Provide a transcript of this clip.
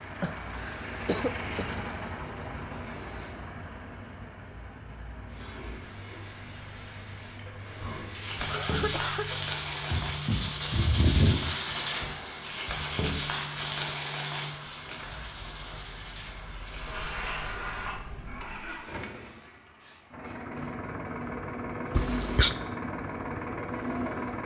(no speech)